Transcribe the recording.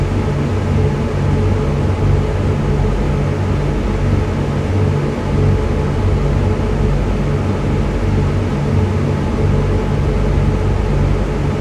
(no speech)